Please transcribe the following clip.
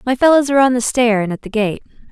My fellows are on the stair and at the gate.